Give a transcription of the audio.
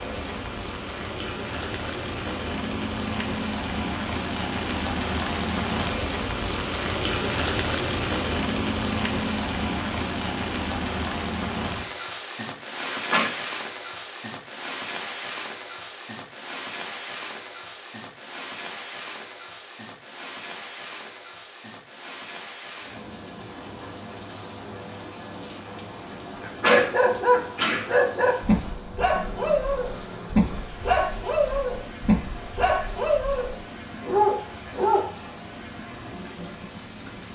(no speech)